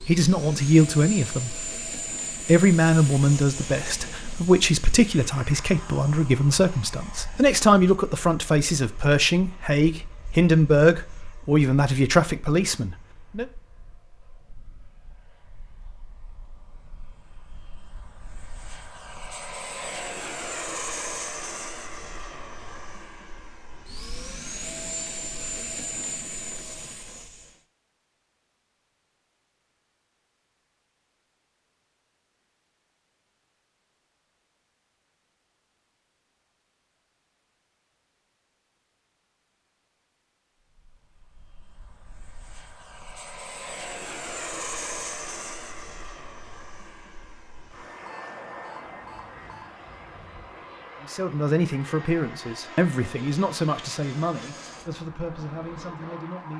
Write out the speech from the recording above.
He does not want to yield to any of them. Every man and woman does the best of which his particular type is capable under a given circumstance. The next time you look at the front faces of Pershing, Haig, Hindenburg, or even that of your traffic policeman, he seldom does anything for appearances. Everything is not so much to save money as for the purpose of having something they do not need.